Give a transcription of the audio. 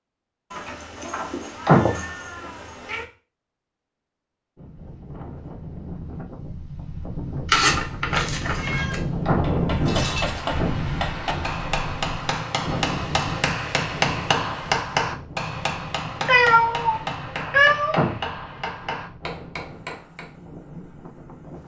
(no speech)